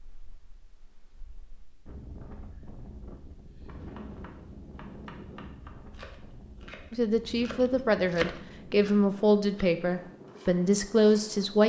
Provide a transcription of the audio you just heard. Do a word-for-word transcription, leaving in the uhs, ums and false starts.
said the chief of the Brotherhood, gave him a folded paper, but disclosed his white